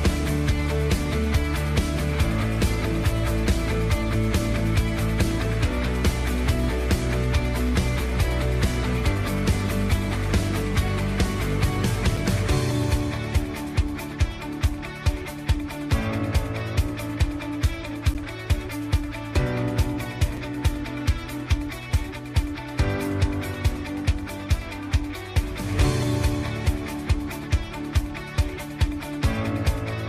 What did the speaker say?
(no speech)